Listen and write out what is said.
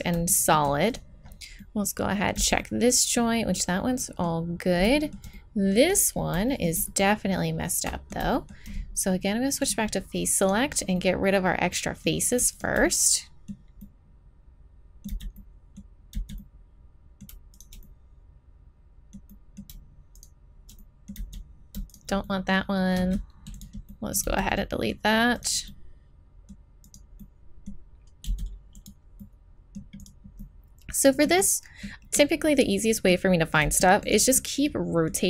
and solid. Let's go ahead and check this joint, which that one's all good. This one is definitely messed up though. So again, I'm going to switch back to face select and get rid of our extra faces first. Don't want that one. Let's go ahead and delete that. So for this, typically the easiest way for me to find stuff is just keep rotating